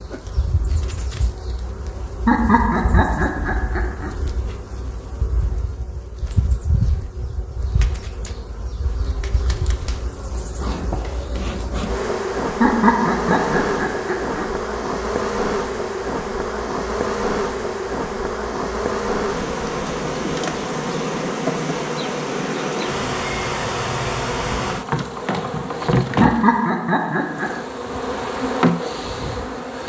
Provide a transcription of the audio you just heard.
(no speech)